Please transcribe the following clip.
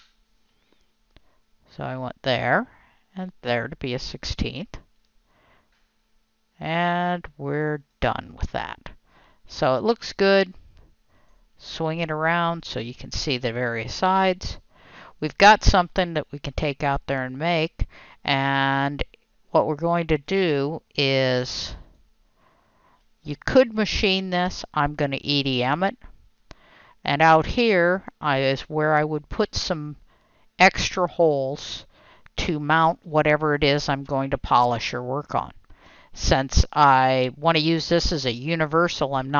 So I want there and there to be a 16th. And we're done with that. So it looks good. Swing it around so you can see the various sides. We've got something that we can take out there and make. And what we're going to do is, you could machine this. I'm going to EDM it. And out here is where I would put some extra holes to mount whatever it is I'm going to polish or work on. Since I want to use this as a universal, I'm not